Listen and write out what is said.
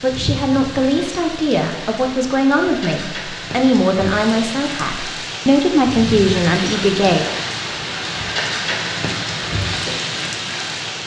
But she had not the least idea of what was going on with me, any more than I myself had. Noted my confusion and eager gaze.